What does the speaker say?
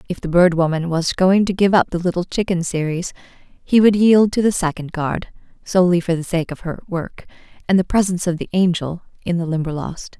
If the bird woman was going to give up the little chicken series, he would yield to the second card, solely for the sake of her work, and the presence of the angel in the Limberlost.